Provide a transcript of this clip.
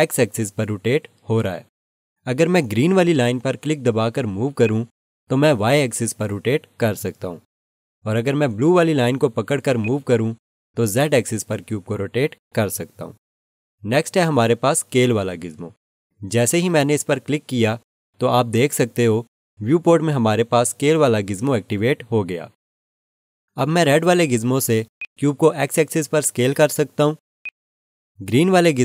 X axis पर rotate हो रहा है। अगर मैं ग्रीन वाली लाइन पर क्लिक दबाकर मूव करूं तो मैं वाई एक्सिस पर रोटेट कर सकता हूं, और अगर मैं ब्लू वाली लाइन को पकड़कर मूव करूं तो जेड एक्सिस पर क्यूब को रोटेट कर सकता हूं। नेक्स्ट है हमारे पास स्केल वाला गिज्मो। जैसे ही मैंने इस पर क्लिक किया तो आप देख सकते हो व्यू पोर्ट में हमारे पास स्केल वाला गिज्मो एक्टिवेट हो गया। अब मैं रेड वाले गिज्मो से क्यूब को एक्स एक्सिस पर स्केल कर सकता हूं, ग्रीन वाले